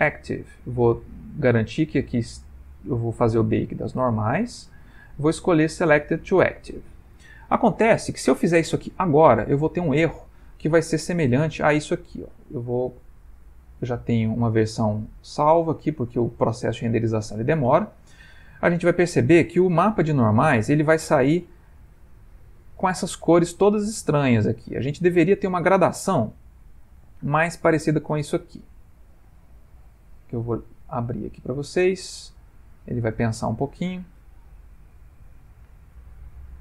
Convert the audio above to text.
active. Vou garantir que aqui eu vou fazer o bake das normais. Vou escolher selected to active. Acontece que se eu fizer isso aqui agora, eu vou ter um erro que vai ser semelhante a isso aqui. Ó. Eu já tenho uma versão salva aqui, porque o processo de renderização ele demora. A gente vai perceber que o mapa de normais ele vai sair com essas cores todas estranhas aqui. A gente deveria ter uma gradação mais parecida com isso aqui. Que eu vou abrir aqui para vocês. Ele vai pensar um pouquinho.